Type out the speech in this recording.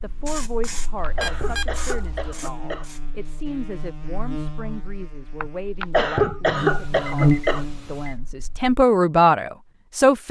The four-voiced part has such a clearness to it all. It seems as if warm spring breezes were waving the life winds of the call. The lens is tempo rubato, so